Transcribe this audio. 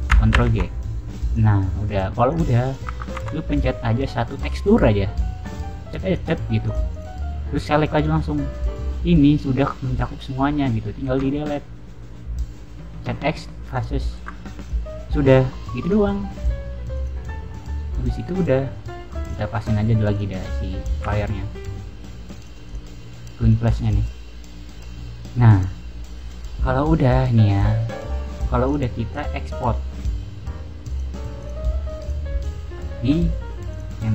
Ctrl G. Nah udah, kalau udah lu pencet aja satu tekstur aja, cet gitu, terus select aja langsung. Ini sudah mencakup semuanya gitu, tinggal di delete. Cat X faces, sudah gitu doang. Habis itu udah kita pasin aja lagi dah si flyernya, green flashnya nih. Nah kalau udah nih ya, kalau udah kita export di